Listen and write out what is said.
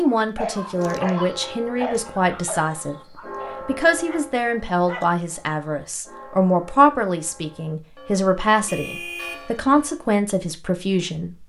One particular in which Henry was quite decisive, because he was there impelled by his avarice, or more properly speaking, his rapacity, the consequence of his profusion.